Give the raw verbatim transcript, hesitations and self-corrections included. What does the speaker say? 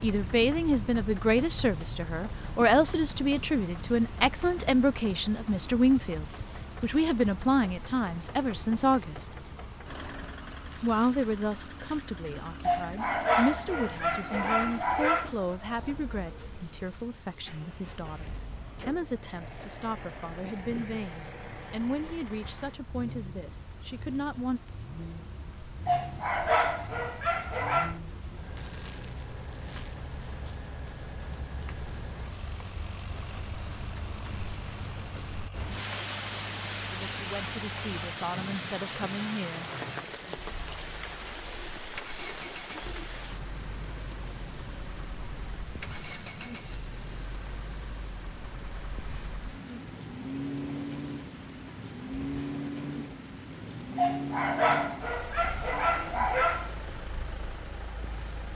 Either bathing has been of the greatest service to her, or else it is to be attributed to an excellent embrocation of Mr. Wingfield's, which we have been applying at times ever since August." While they were thus comfortably occupied, Mr. Woodhouse was enjoying a full flow of happy regrets and tearful affection with his daughter. Emma's attempts to stop her father had been vain, and when he had reached such a point as this, she could not want that you went to the sea this autumn instead of coming here.